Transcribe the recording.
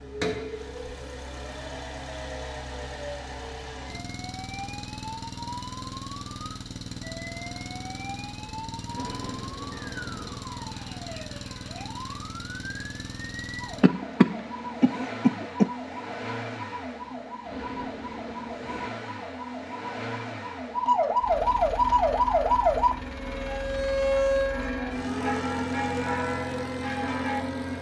(no speech)